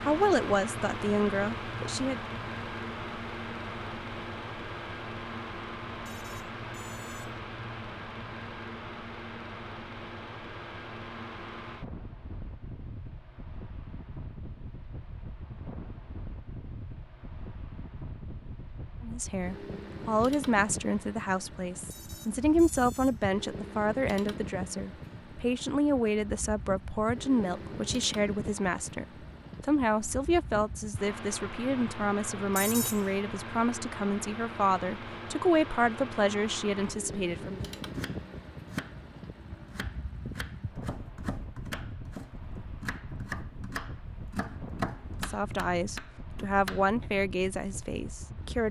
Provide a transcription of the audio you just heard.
How well it was, thought the young girl, that she had... his hair, followed his master into the house place, and sitting himself on a bench at the farther end of the dresser, patiently awaited the supper of porridge and milk which he shared with his master. Somehow, Sylvia felt as if this repeated promise of reminding Kinraid of his promise to come and see her father took away part of the pleasure she had anticipated from him. Soft eyes, to have one fair gaze at his face, cured